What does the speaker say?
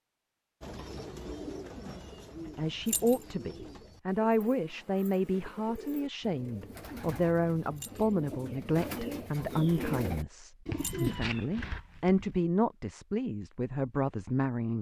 as she ought to be, and I wish they may be heartily ashamed of their own abominable neglect and unkindness in family, and to be not displeased with her brother's marrying